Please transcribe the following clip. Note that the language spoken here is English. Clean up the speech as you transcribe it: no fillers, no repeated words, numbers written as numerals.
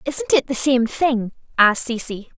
Isn't it the same thing? Asked Cece.